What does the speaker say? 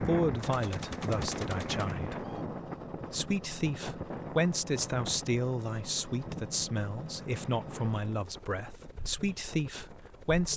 Poor violet, thus did I chide. Sweet thief, whence didst thou steal thy sweet that smells, if not from my love's breath? Sweet thief, whence